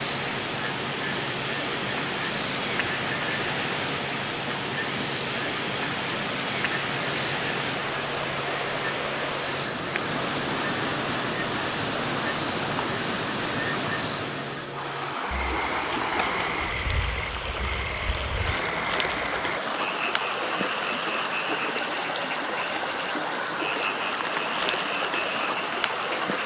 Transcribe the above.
(no speech)